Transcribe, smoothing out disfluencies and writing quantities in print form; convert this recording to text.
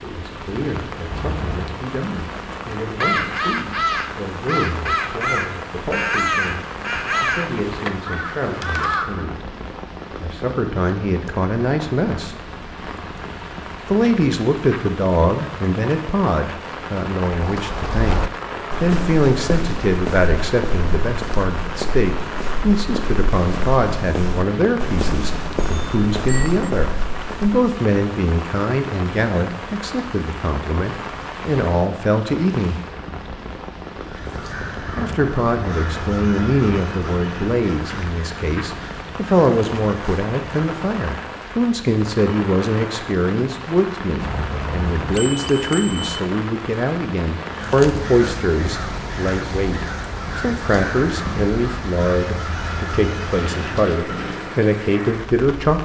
It's clear. They're talking with the young. They're going to see. They're doing it. The poultry thing. He said he had seen some trout on his food. By supper time, he had caught a nice mess. The ladies looked at the dog and then at Pod, not knowing which to thank. Then, feeling sensitive about accepting the best part of the steak, insisted upon Pod's having one of their pieces and Coonskin the other. And both men, being kind and gallant, accepted the compliment, and all fell to eating. After Pod had explained the meaning of the word blaze in this case, the fellow was more put out than the fire. Coonskin said he was an experienced woodsman and would blaze the trees so we would get out again. Burned oysters, lightweight, some crackers, and leaf lard to take the place of butter, and a cake of bitter chocolate.